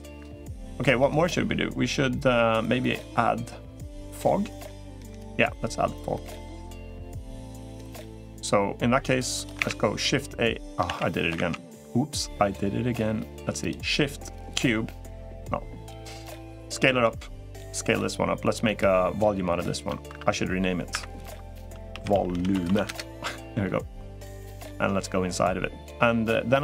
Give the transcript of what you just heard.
Okay, what more should we do? We should maybe add fog. Yeah, let's add fog. So in that case, let's go Shift A. Oh, I did it again. Oops, I did it again. Let's see, Shift Cube. No. Scale it up. Scale this one up. Let's make a volume out of this one. I should rename it Volume. There we go. And let's go inside of it. And then